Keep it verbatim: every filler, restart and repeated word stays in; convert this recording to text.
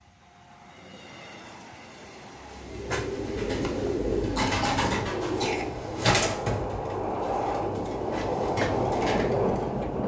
(no speech)